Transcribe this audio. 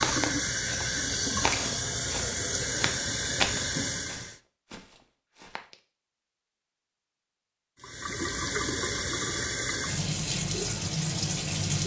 (no speech)